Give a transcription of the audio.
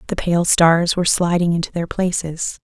The pale stars were sliding into their places.